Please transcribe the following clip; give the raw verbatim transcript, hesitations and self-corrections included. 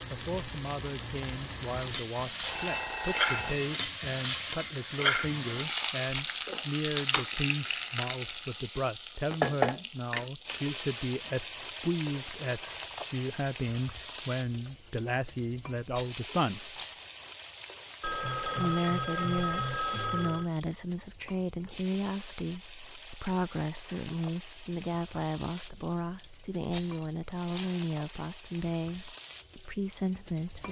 The fourth mother came while the wasp slept, took the cake and cut his little finger and smeared the queen's mouth with the blood, telling her now she should be as squeezed as she had been when the lassie let out the sun. And there is Edmure, the nomad as sons of trade and curiosity. Progress, certainly, from the gadfly of Ostaboros to the Anglo and Italomania of Boston Bay. The presentiment